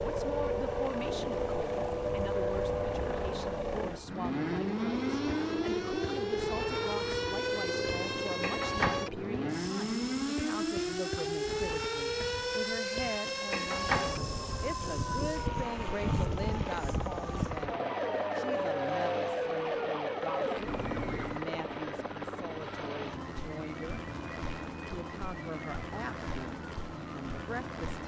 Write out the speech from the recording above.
What's more, the formation of coal, in other words, the vitrification of forests swallowed by the floods, and the cooling of the salted rocks likewise called for a much longer period of time. The Countess looked at me critically, with her head on one shoulder. It's a good thing Rachel Lynn got a calling down. She's a meddlesome old gossip, Matthew's consolatory rejoinder. To account for her absence from the breakfast